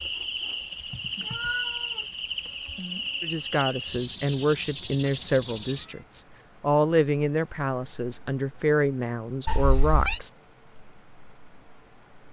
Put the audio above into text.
As goddesses and worshipped in their several districts, all living in their palaces under fairy mounds or rocks.